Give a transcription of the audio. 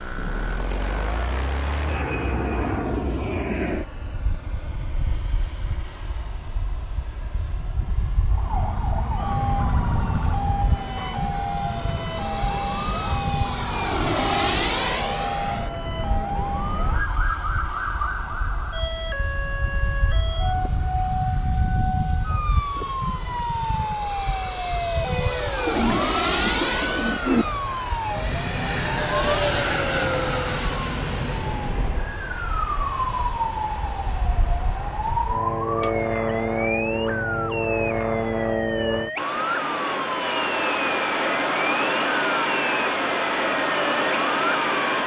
(no speech)